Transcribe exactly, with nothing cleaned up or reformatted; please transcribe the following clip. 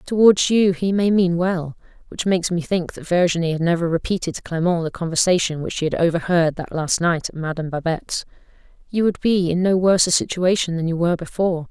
Towards you he may mean well, which makes me think that Virginie had never repeated to Clement the conversation which she had overheard that last night at Madame Babette's. You would be in no worse a situation than you were before.